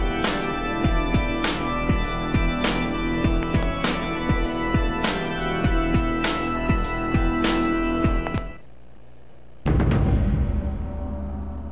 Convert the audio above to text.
(no speech)